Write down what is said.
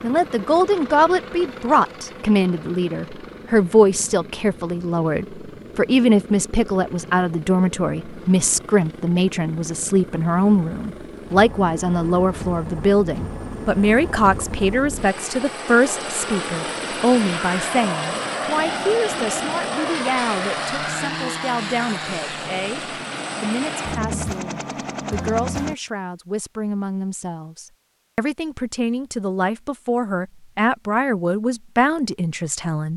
"Then let the golden goblet be brought," commanded the leader, her voice still carefully lowered. For even if Miss Picolet was out of the dormitory, Miss Scrimp, the matron, was asleep in her own room, likewise on the lower floor of the building. But Mary Cox paid her respects to the first speaker only by saying, "Why, here's the smart little gal that took Semple's gal down a peg, eh?" The minutes passed slowly, the girls in their shrouds whispering among themselves. Everything pertaining to the life before her at Briarwood was bound to interest Helen.